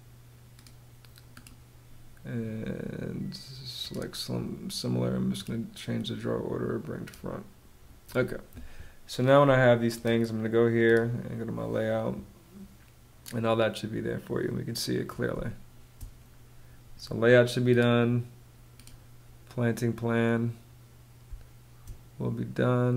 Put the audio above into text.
And select some similar. I'm just going to change the drawer order, bring to front. Okay, so now when I have these things, I'm going to go here and go to my layout, and all that should be there for you. We can see it clearly. So layout should be done. Planting plan will be done.